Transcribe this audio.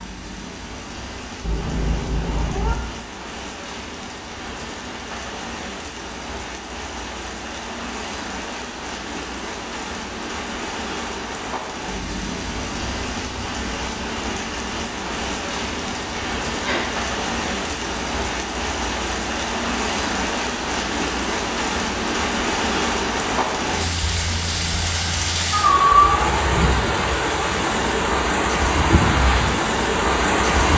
(no speech)